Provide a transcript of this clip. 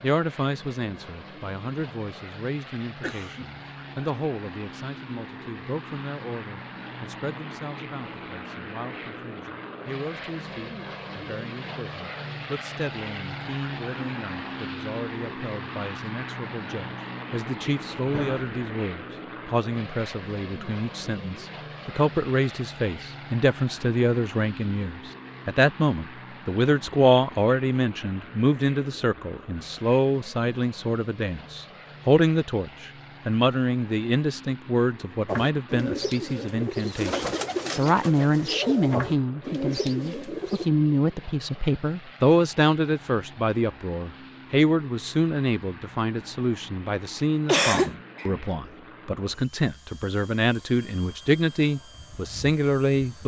The artifice was answered by 100 voices raised in imprecation, and the whole of the excited multitude broke from their order and spread themselves about the place in wild confusion. He arose to his feet, and bearing a quiver, looked steadily on the keen, glittering night that was already upheld by his inexorable judge. As the chief slowly uttered these words, pausing impressively between each sentence, the culprit raised his face, in deference to the other's rank and years. At that moment the withered squaw already mentioned moved into the circle in slow, sidling sort of a dance, holding the torch, and muttering the indistinct words of what might have been a species of incantation. "The rotten errand she man hang," he continued, looking anew at the piece of paper. Though astounded at first by the uproar, Heyward was soon enabled to find its solution by the scene that followed. Reply, but was content to preserve an attitude in which dignity was singularly